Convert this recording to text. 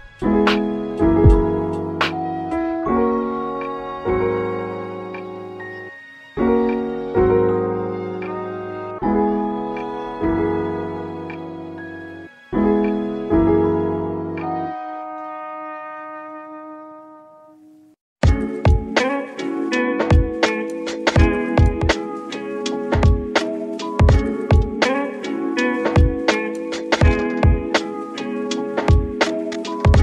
(no speech)